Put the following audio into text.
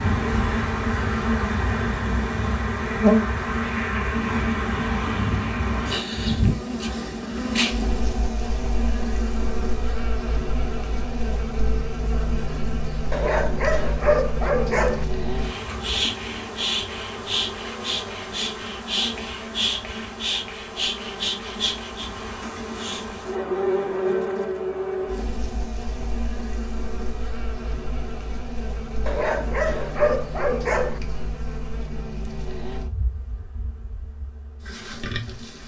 (no speech)